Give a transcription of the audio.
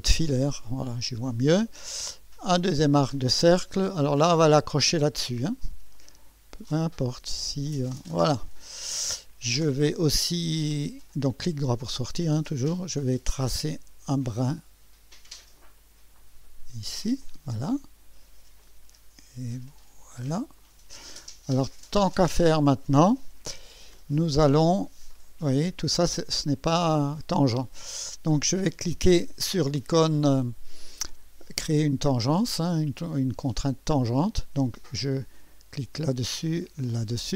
filaire, voilà, j'y vois mieux. Un deuxième arc de cercle, alors là on va l'accrocher là-dessus, hein. Peu importe, si, voilà. Je vais aussi, donc clic droit pour sortir, hein, toujours, je vais tracer un brin ici, voilà. Et voilà. Alors tant qu'à faire maintenant, nous allons, vous voyez, tout ça ce n'est pas tangent. Donc je vais cliquer sur l'icône créer une tangence, hein, une contrainte tangente. Donc je clique là-dessus, là-dessus.